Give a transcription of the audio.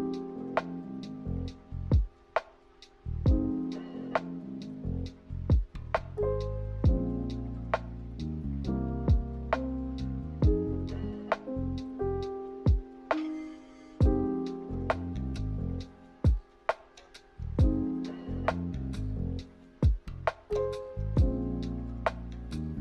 (no speech)